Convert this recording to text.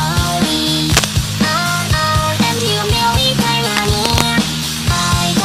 (no speech)